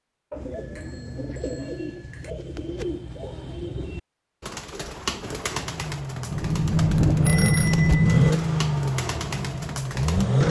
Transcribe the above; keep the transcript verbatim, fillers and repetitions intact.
(no speech)